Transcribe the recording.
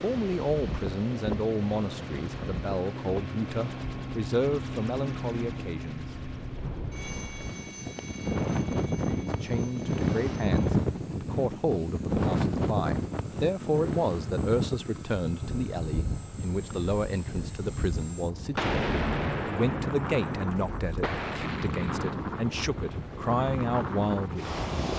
Formerly all prisons and all monasteries had a bell called Yuta, reserved for melancholy occasions. Chained to great hands, caught hold of the passers-by. Therefore it was that Ursus returned to the alley in which the lower entrance to the prison was situated. He went to the gate and knocked at it, kicked against it, and shook it, crying out wildly.